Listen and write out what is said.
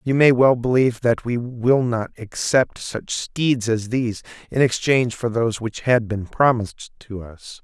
You may well believe that we will not accept such steeds as these in exchange for those which had been promised to us.